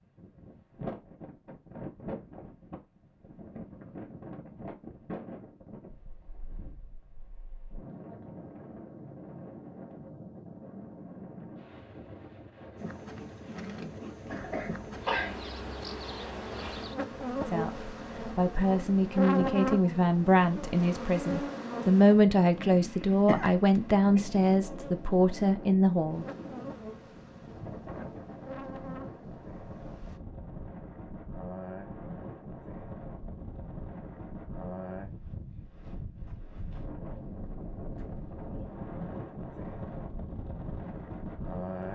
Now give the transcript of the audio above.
While personally communicating with Van Brandt in his prison. The moment I had closed the door, I went downstairs to the porter in the hall.